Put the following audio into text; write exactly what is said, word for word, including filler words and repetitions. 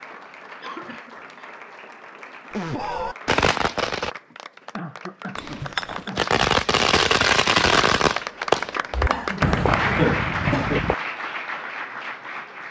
(no speech)